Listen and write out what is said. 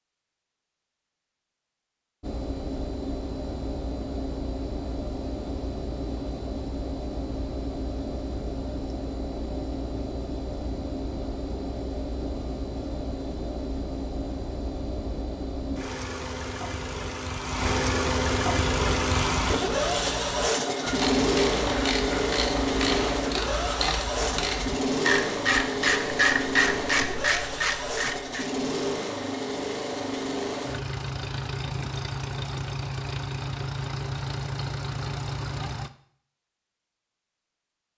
(no speech)